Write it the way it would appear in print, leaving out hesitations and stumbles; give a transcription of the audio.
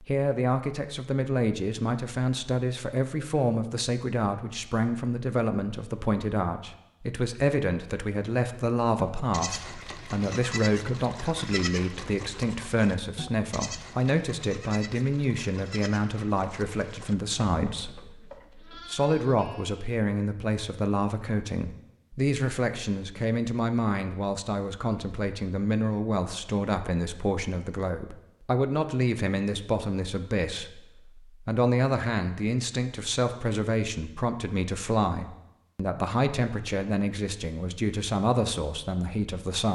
Here, the architects of the Middle Ages might have found studies for every form of the sacred art which sprang from the development of the pointed arch. It was evident that we had left the lava path, and that this road could not possibly lead to the extinct furnace of Snæfell. I noticed it by a diminution of the amount of light reflected from the sides. Solid rock was appearing in the place of the lava coating. These reflections came into my mind whilst I was contemplating the mineral wealth stored up in this portion of the globe. I would not leave him in this bottomless abyss, and on the other hand, the instinct of self-preservation prompted me to fly, and that the high temperature then existing was due to some other source than the heat of the sun.